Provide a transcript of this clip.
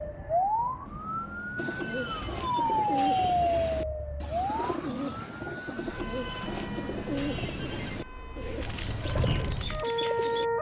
(no speech)